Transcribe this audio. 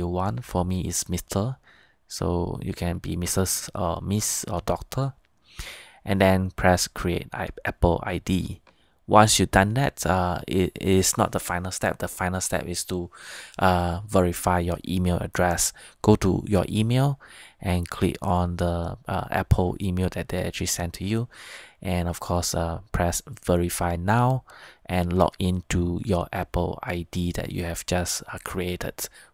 1 for me is Mr. So you can be Mrs. or Miss or Doctor. And then press create Apple ID. Once you've done that, it is not the final step. The final step is to verify your email address. Go to your email and click on the Apple email that they actually sent to you. And of course, press verify now and log into your Apple ID that you have just created